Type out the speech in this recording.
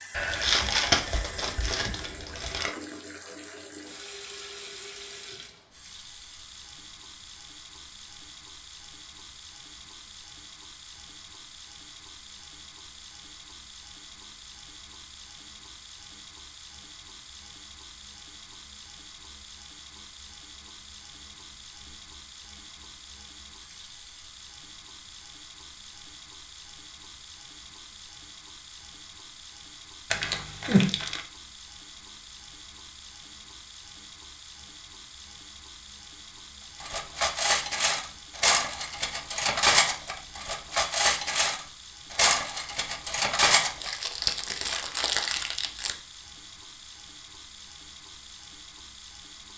(no speech)